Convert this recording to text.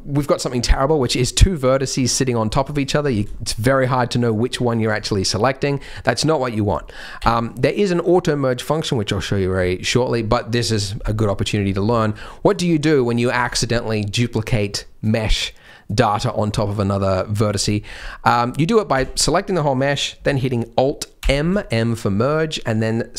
we've got something terrible, which is 2 vertices sitting on top of each other. It's very hard to know which one you're actually selecting. That's not what you want. There is an auto merge function, which I'll show you very shortly, but this is a good opportunity to learn. What do you do when you accidentally duplicate mesh data on top of another vertice? You do it by selecting the whole mesh, then hitting Alt-M, M for merge, and then